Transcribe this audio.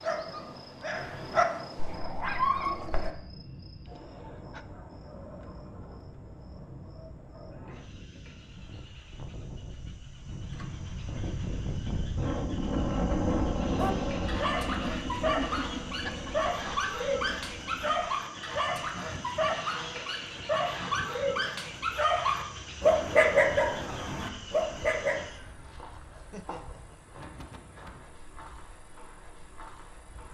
(no speech)